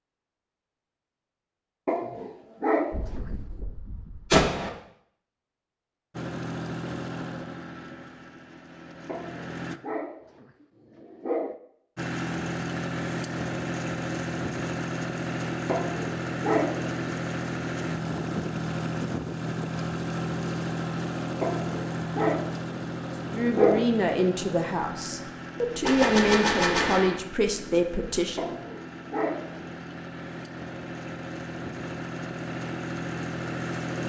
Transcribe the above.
Drew Verena into the house. The two young men from the college pressed their petition.